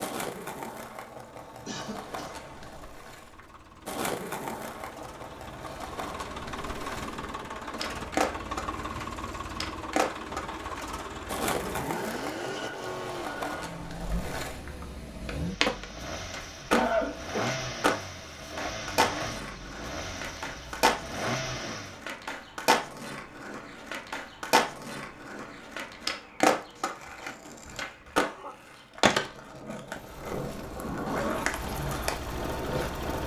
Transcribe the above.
(no speech)